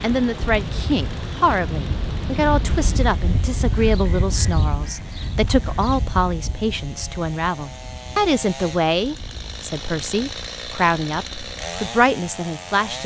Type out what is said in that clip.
and then the thread kinked horribly. We got all twisted up in disagreeable little snarls that took all Polly's patience to unravel. "That isn't the way," said Percy, crowding up, the brightness that had flashed